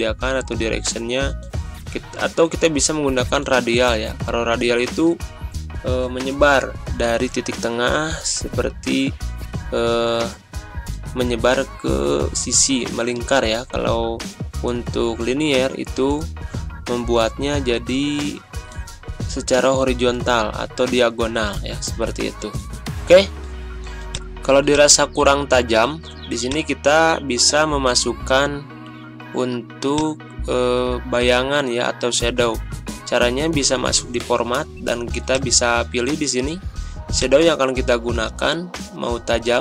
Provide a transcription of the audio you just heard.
disediakan atau directionnya, atau kita bisa menggunakan radial ya. Kalau radial itu menyebar dari titik tengah seperti menyebar ke sisi, melingkar ya. Kalau untuk linier itu membuatnya jadi secara horizontal atau diagonal ya, seperti itu. Oke. Kalau dirasa kurang tajam, di sini kita bisa memasukkan untuk bayangan ya atau shadow. Caranya bisa masuk di format dan kita bisa pilih di sini shadow yang akan kita gunakan, mau tajam